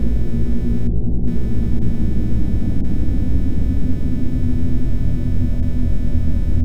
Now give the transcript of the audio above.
(no speech)